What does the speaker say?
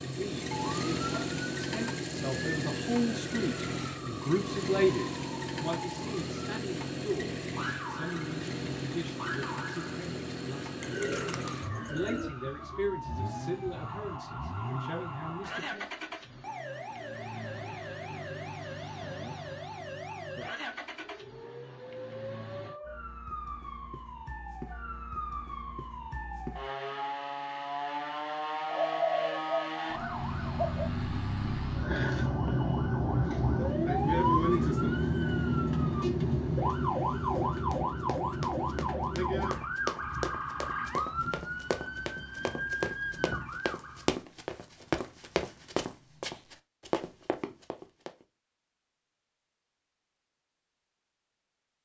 Please reflect the tent itself over the whole street with groups of ladies who I could see standing at the door, some in musical competitions or participating in burlesque acts, relating their experiences of similar occurrences and showing how Mr. We have a warning system. Thank you.